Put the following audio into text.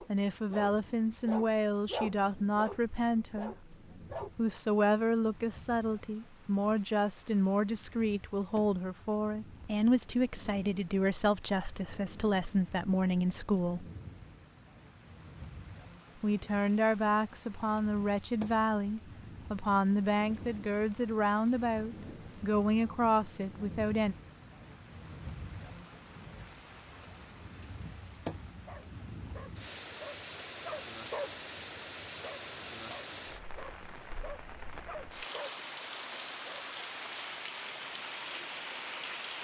And if of elephants and whales she doth not repent her, whosoever looketh subtlety, more just and more discreet, will hold her for it." Anne was too excited to do herself justice as to lessons that morning in school. We turned our backs upon the wretched valley, upon the bank that girds it round about, going across it without any